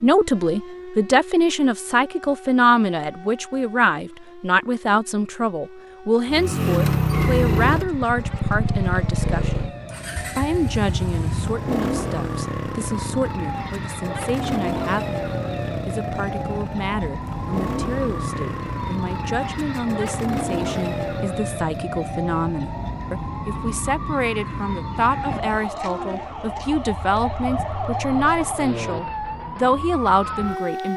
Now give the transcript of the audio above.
Notably, the definition of psychical phenomena at which we arrived, not without some trouble, will henceforth play a rather large part in our discussion. I am judging an assortment of steps. This assortment, or the sensation I have of it, is a particle of matter, a material state, and my judgment on this sensation is the psychical phenomenon. If we separated from the thought of Aristotle a few developments which are not essential, though he allowed them great importance,